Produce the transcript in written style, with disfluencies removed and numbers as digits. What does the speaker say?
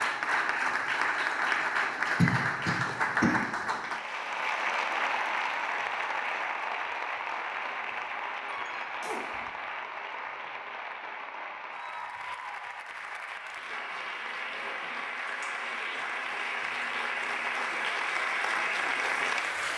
(no speech)